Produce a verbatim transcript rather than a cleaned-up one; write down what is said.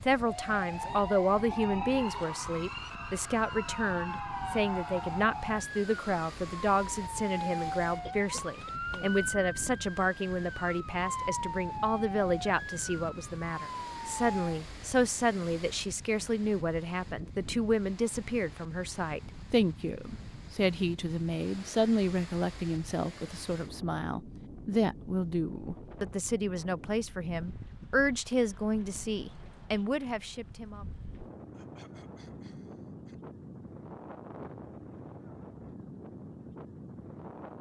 Several times, although all the human beings were asleep, the scout returned, saying that they could not pass through the crowd, for the dogs had scented him and growled fiercely, and would set up such a barking when the party passed as to bring all the village out to see what was the matter. Suddenly, so suddenly that she scarcely knew what had happened, the two women disappeared from her sight. "Thank you," said he to the maid, suddenly recollecting himself with a sort of smile. "That will do." But the city was no place for him, urged his going to sea, and would have shipped him off.